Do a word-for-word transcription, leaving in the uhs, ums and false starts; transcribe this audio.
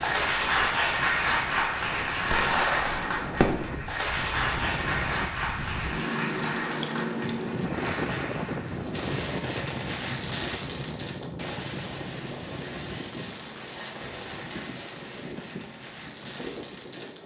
(no speech)